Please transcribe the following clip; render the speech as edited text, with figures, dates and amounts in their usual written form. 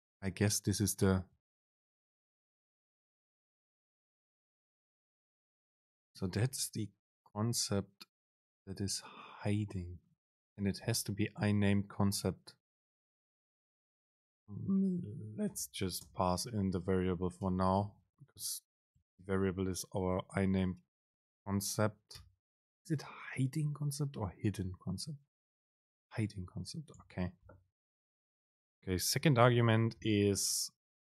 I guess this is the... So that's the concept that is hiding. And it has to be I-named concept. Let's just pass in the variable for now, because the variable is our I-named concept. Is it hiding concept or hidden concept? Hiding concept, okay. Okay, second argument is